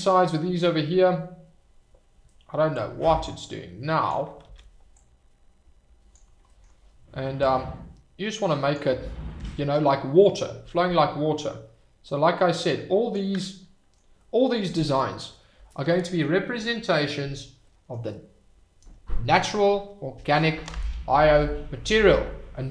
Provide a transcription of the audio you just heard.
sides with these over here. I don't know what it's doing now. And you just want to make it, you know, like water, flowing like water. So like I said, all these designs are going to be representations of the natural organic IO material.